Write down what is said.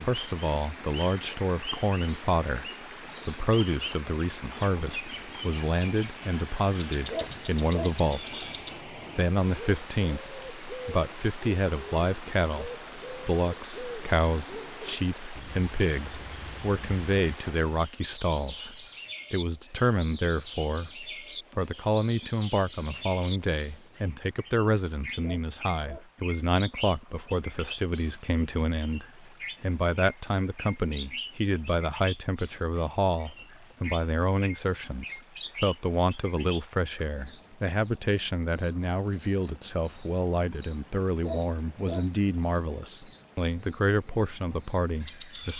First of all, the large store of corn and fodder, the produce of the recent harvest, was landed and deposited in one of the vaults. Then on the 15th, about 50 head of live cattle, bullocks, cows, sheep, and pigs, were conveyed to their rocky stalls. It was determined, therefore, for the colony to embark on the following day, and take up their residence in Nina's Hive. It was 9 o'clock before the festivities came to an end, and by that time the company, heated by the high temperature of the hall, and by their own exertions, felt the want of a little fresh air. The habitation that had now revealed itself well lighted and thoroughly warm was indeed marvelous. The greater portion of the party,